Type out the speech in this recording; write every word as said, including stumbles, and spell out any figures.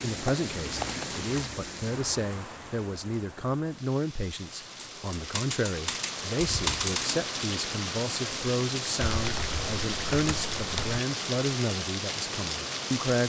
In the present case, it is but fair to say there was neither comment nor impatience. On the contrary, they seemed to accept these convulsive throes of sound as an earnest of the grand flood of melody that was coming.